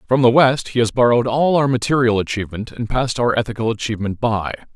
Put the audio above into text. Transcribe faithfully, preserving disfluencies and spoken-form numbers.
From the West, he has borrowed all our material achievement and passed our ethical achievement by.